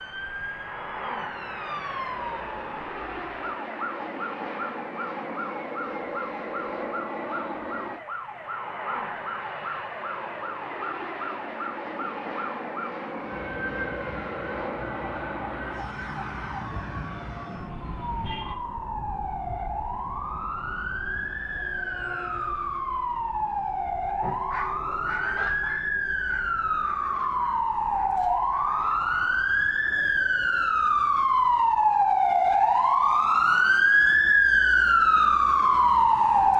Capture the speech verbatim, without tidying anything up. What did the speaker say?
(no speech)